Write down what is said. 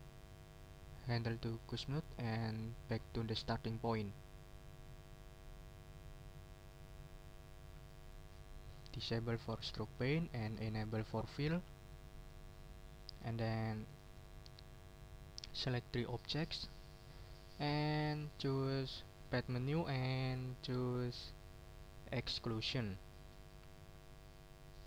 handle to Kusmut and back to the starting point. Disable for stroke pane and enable for fill, and then select 3 objects and choose path menu and choose exclusion.